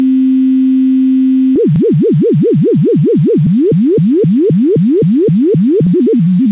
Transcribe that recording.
(no speech)